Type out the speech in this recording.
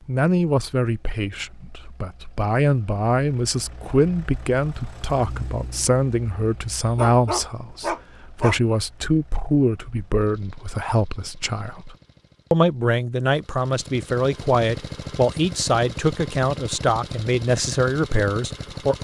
Nanny was very patient, but by and by Mrs. Quinn began to talk about sending her to some almshouse, for she was too poor to be burdened with a helpless child. Might bring, the night promised to be fairly quiet, while each side took account of stock and made necessary repairs, or